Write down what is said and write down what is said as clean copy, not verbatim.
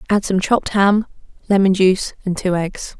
Add some chopped ham, lemon juice and 2 eggs.